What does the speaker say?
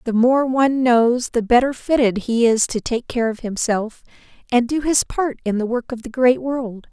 The more one knows, the better fitted he is to take care of himself and do his part in the work of the great world.